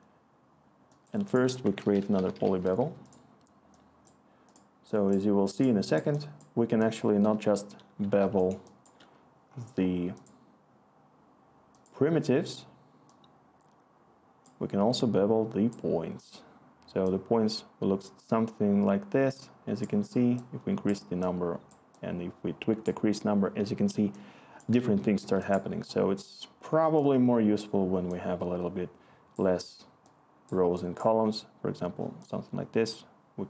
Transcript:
And first we create another polybevel. So as you will see in a second, we can actually not just bevel the primitives, we can also bevel the points. So the points will look something like this. As you can see, if we increase the number and if we tweak the crease number, as you can see, different things start happening. So it's probably more useful when we have a little bit less rows and columns. For example, something like this, we